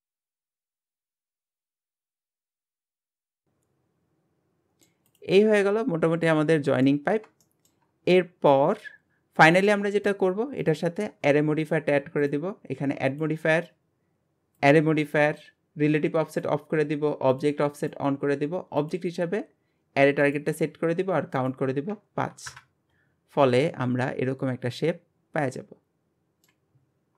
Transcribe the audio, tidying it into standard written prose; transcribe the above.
এই হয়ে গেল মোটামুটি আমাদের জয়নিং পাইপ। এরপর ফাইনালি আমরা যেটা করব, এটার সাথে অ্যারে মডিফায়ারটা অ্যাড করে দিব। এখানে add modifier, array modifier, relative offset of করে দিব, অবজেক্ট অফসেট অন করে দিব, অবজেক্ট হিসাবে অ্যারে টার্গেটটা সেট করে দিব আর কাউন্ট করে দিব 5। ফলে আমরা এরকম একটা শেপ পেয়ে যাব।